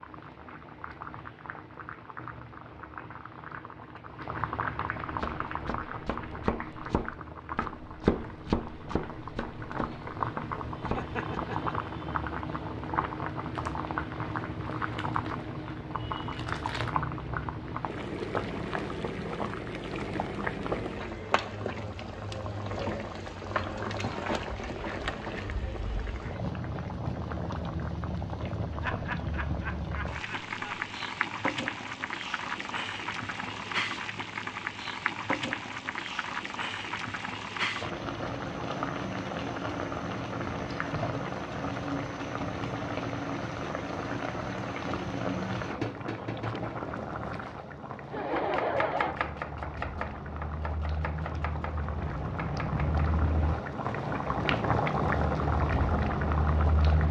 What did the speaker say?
(no speech)